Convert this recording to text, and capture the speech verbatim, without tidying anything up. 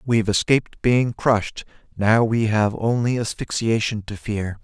We've escaped being crushed. Now we have only asphyxiation to fear.